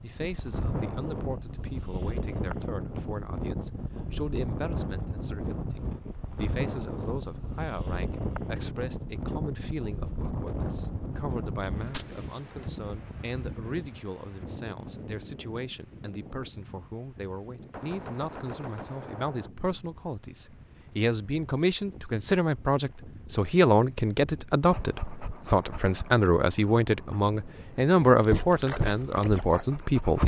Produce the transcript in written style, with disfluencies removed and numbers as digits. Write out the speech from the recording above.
The faces of the unimportant people awaiting their turn for an audience showed embarrassment and servility. The faces of those of higher rank expressed a common feeling of awkwardness, covered by a mask of unconcern and ridicule of themselves, their situation, and the person for whom they were waiting. I need not concern myself about his personal qualities. He has been commissioned to consider my project, so he alone can get it adopted, thought Prince Andrew as he waited among a number of important and unimportant people.